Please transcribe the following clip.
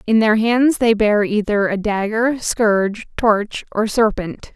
In their hands they bear either a dagger, scourge, torch, or serpent.